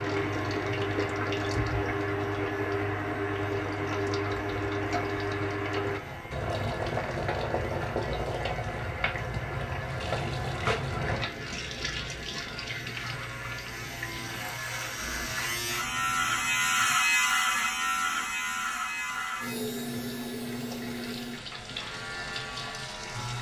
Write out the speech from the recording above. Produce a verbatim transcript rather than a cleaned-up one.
(no speech)